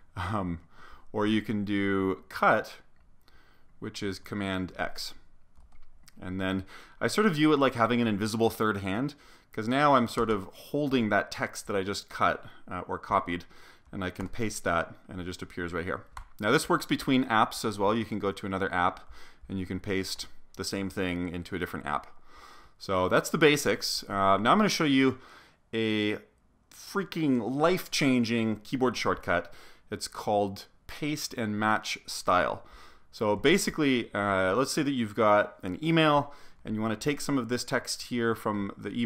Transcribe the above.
Or you can do cut, which is Command X. And then I sort of view it like having an invisible third hand, because now I'm sort of holding that text that I just cut or copied, and I can paste that and it just appears right here. Now this works between apps as well. You can go to another app and you can paste the same thing into a different app. So that's the basics. Now I'm going to show you a freaking life-changing keyboard shortcut. It's called Paste and Match Style. So basically, let's say that you've got an email and you want to take some of this text here from the email